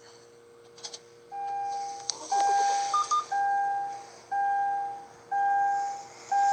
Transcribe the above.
(no speech)